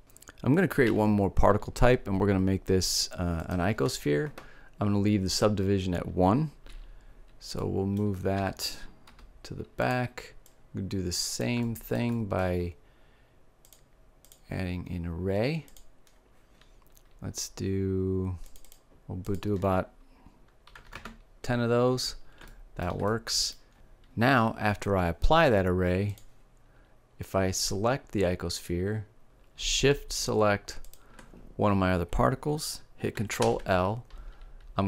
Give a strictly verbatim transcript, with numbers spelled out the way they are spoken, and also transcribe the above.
I'm going to create one more particle type, and we're going to make this uh, an icosphere. I'm going to leave the subdivision at one. So we'll move that to the back. We'll do the same thing by adding an array. Let's do, we'll do about ten of those. That works. Now, after I apply that array, if I select the icosphere, shift select one of my other particles, hit control L,